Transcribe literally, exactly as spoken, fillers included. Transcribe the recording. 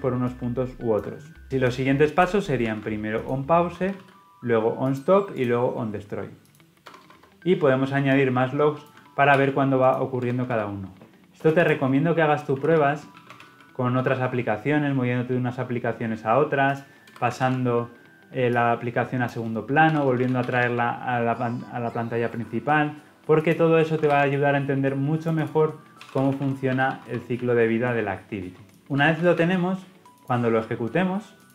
por unos puntos u otros. Y los siguientes pasos serían primero onPause, luego onStop y luego onDestroy. Y podemos añadir más logs para ver cuándo va ocurriendo cada uno. Esto te recomiendo que hagas tus pruebas con otras aplicaciones, moviéndote de unas aplicaciones a otras, pasando eh, la aplicación a segundo plano, volviendo a traerla a la, a la pantalla principal, porque todo eso te va a ayudar a entender mucho mejor cómo funciona el ciclo de vida de la Activity. Una vez lo tenemos, cuando lo ejecutemos,